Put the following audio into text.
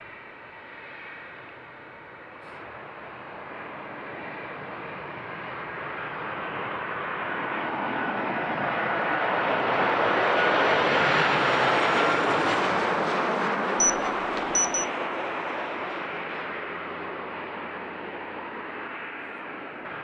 (no speech)